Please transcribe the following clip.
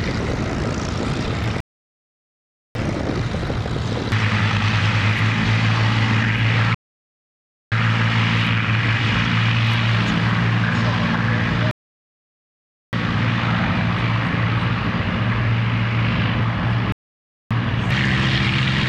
(no speech)